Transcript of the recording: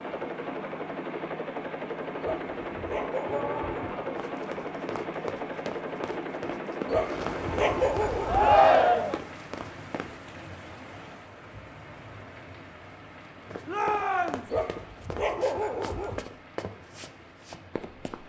(no speech)